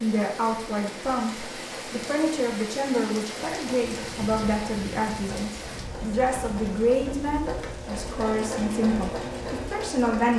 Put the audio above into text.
In the outward pump, the furniture of the chamber which gave above that of the artisans. The dress of the great man was coarse and simple. The personal vanity